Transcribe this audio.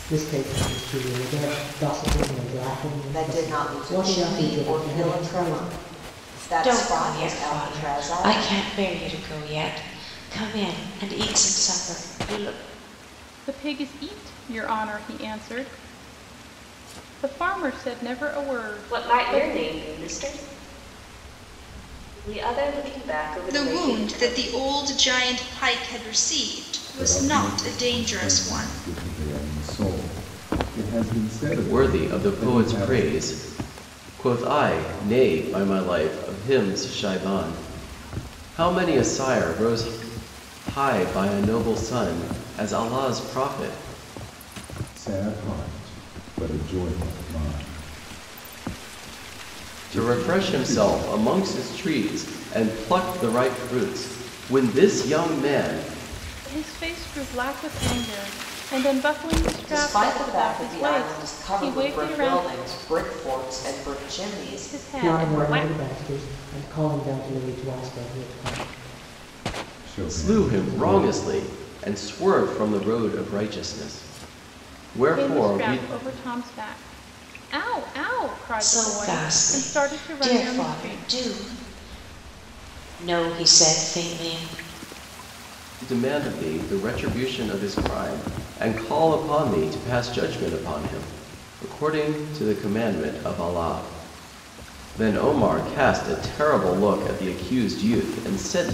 This case is 2 years ago. Gossiping and laughing. That did not lose a feet or kill a tremor. That spot was Alcatraz. I can't bear you to go yet. Come in and eat some supper. You look... The pig is eat, Your Honor, he answered. The farmer said never a word. What might your name be, mister? The other looking back over the wound that the old giant pike had received was not a dangerous one. It has been said worthy of the poet's praise. Quoth I, nay, by my life, of hymns Shaiban. How many a sire rose high by a noble son, as Allah's prophet? Sad heart, but a joyful mind. To refresh himself amongst his trees and pluck the ripe fruits, when this young man... His face grew black with anger, and unbuckling the straps off the back of his legs, he waved it around. Brick forks and brick chimneys. His head and the bastards, and calling down to Louis to ask where he had come. Slew him wrongously, and swerved from the road of righteousness. Wherefore we... over Tom's back. Ow, ow, cried the boy, and started to run down the street. Do. No, he said faintly. Demand of thee the retribution of his crime, and call upon thee to pass judgment upon him, according to the commandment of Allah. Then Omar cast a terrible look at the accused youth, and said